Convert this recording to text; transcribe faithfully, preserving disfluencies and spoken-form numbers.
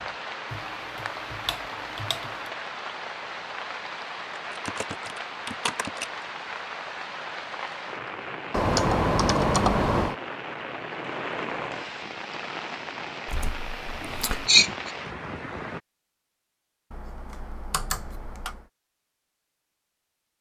(no speech)